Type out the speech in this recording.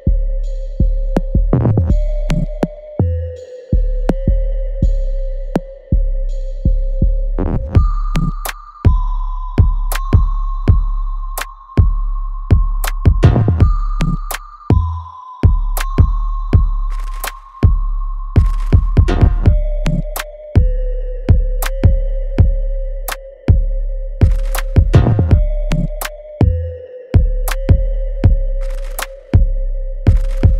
(no speech)